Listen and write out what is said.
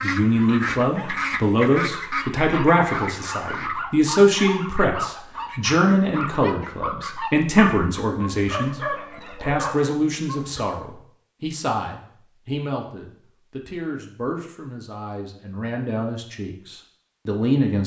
the Union League Club, the Lotos, the Typographical Society, the Associated Press, German and colored clubs, and temperance organizations passed resolutions of sorrow. He sighed. He melted. The tears burst from his eyes and ran down his cheeks. To lean against